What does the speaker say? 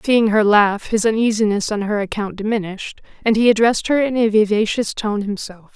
Seeing her laugh, his uneasiness on her account diminished, and he addressed her in a vivacious tone himself.